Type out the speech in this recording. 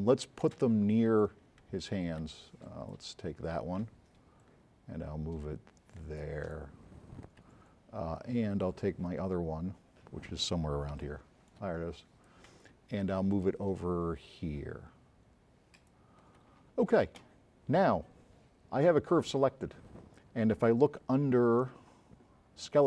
Let's put them near his hands. Let's take that one, and I'll move it there. And I'll take my other one, which is somewhere around here. There it is. And I'll move it over here. Okay, now I have a curve selected. And if I look under skeleton,